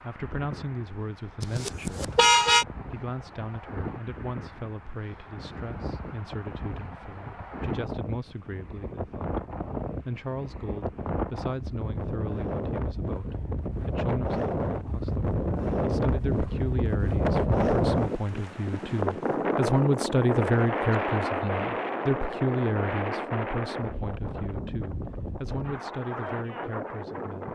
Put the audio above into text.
After pronouncing these words with immense assurance, he glanced down at her and at once fell a prey to distress, incertitude, and fear. She jested most agreeably, they thought, and Charles Gould, besides knowing thoroughly what he was about, had shown himself a real hustler. He studied their peculiarities from a personal point of view, too, as one would study the varied characters of men. Their peculiarities from a personal point of view, too, as one would study the varied characters of men.